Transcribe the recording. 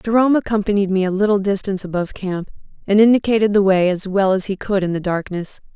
Jerome accompanied me a little distance above camp and indicated the way as well as he could in the darkness.